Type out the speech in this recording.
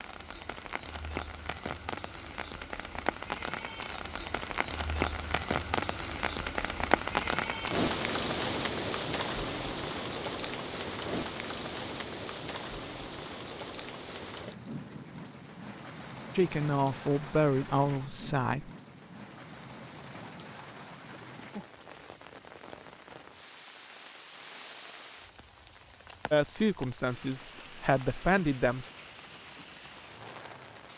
Chicken offal buried out of sight. Circumstances had defended them.